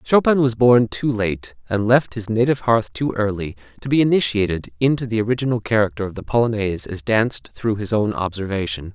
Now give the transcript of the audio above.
Chopin was born too late and left his native hearth too early to be initiated into the original character of the Polonaise as danced through his own observation.